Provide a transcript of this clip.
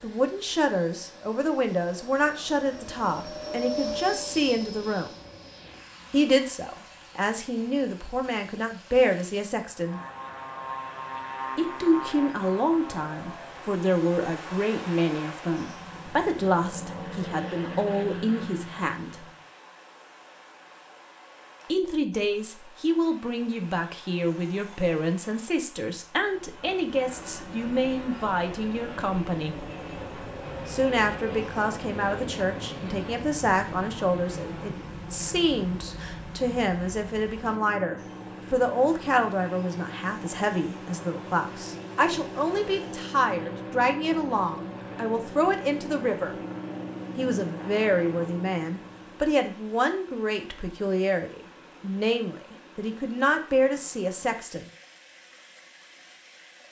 The wooden shutters over the windows were not shut at the top, and he could just see into the room. He did so, as he knew the poor man could not bear to see a sexton. It took him a long time, for there were a great many of them, but at last he had them all in his hand. "In 3 days he will bring you back here with your parents and sisters, and any guests you may invite in your company." Soon after, Big Klaus came out of the church, and taking up the sack on his shoulders, it seemed to him as if it had become lighter, for the old cattle driver was not half as heavy as Little Klaus. "I shall only be tired dragging it along. I will throw it into the river." He was a very worthy man, but he had one great peculiarity, namely, that he could not bear to see a sexton.